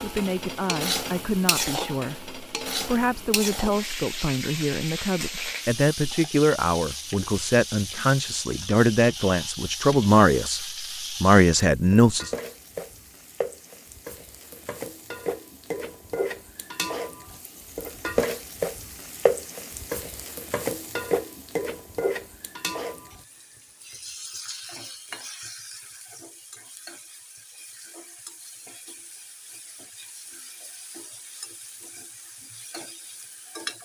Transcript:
With the naked eye, I could not be sure. Perhaps there was a telescope finder here in the cubby. At that particular hour, when Cosette unconsciously darted that glance which troubled Marius, Marius had no suspicion.